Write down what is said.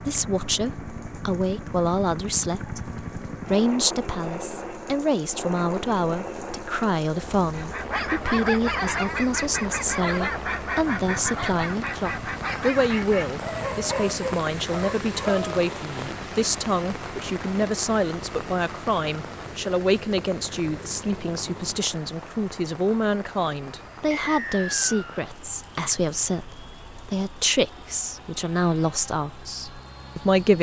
This watcher, awake while all others slept, ranged the palace, and raised from hour to hour the cry of the fawn, repeating it as often as was necessary, and thus supplying a clock. Go where you will, this face of mine shall never be turned away from you. This tongue, which you can never silence but by a crime, shall awaken against you the sleeping superstitions and cruelties of all mankind. They had their secrets, as we have said. They had tricks which are now lost arts. With my giving